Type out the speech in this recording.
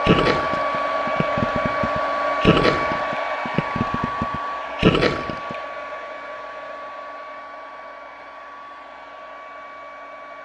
(no speech)